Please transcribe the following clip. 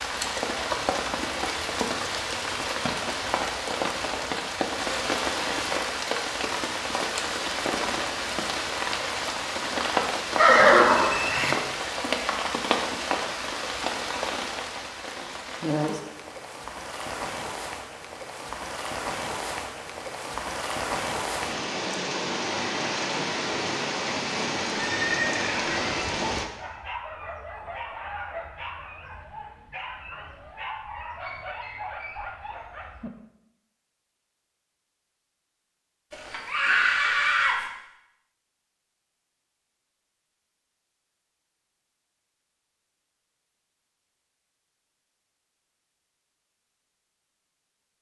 (no speech)